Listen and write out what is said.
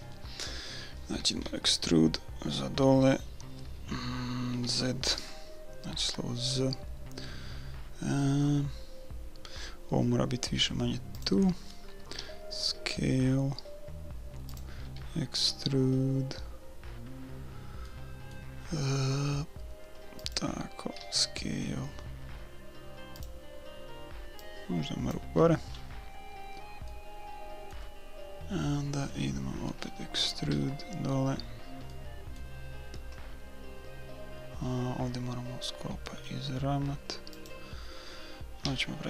Znači extrude za dole, Z, znači slovo Z, ovo mora biti više manje tu, scale, extrude, tako, scale, možda malo gore, onda idemo opet extrude dole, ovdje moramo skoro pa izravnat, onda ćemo